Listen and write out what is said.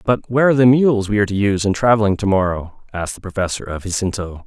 "But where are the mules we are to use in traveling tomorrow?" asked the professor of Jacinto.